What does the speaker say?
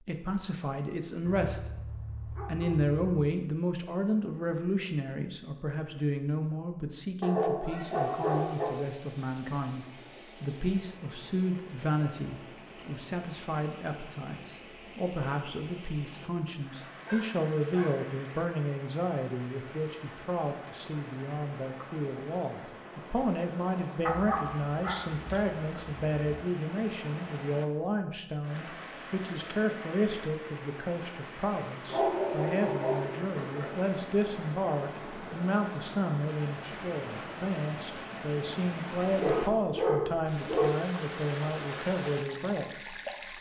It pacified its unrest, and in their own way, the most ardent of revolutionaries are perhaps doing no more but seeking for peace in common with the rest of mankind. The peace of soothed vanity, of satisfied appetites, or perhaps of appeased conscience. Who shall reveal the burning anxiety with which he throbbed to see beyond that cruel wall? Upon it might have been recognized some fragments of that agglutination of yellow limestone which is characteristic of the coast of Provence. By heaven, I agree, let us disembark and mount the summit and explore. Thence, they seemed glad to pause from time to time that they might recover their breath.